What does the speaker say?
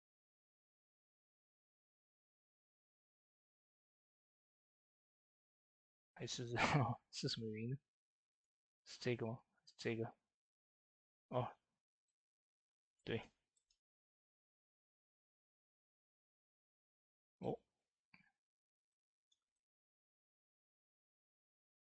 还是是什么原因呢？是这个吗？是这个？哦，对。哦，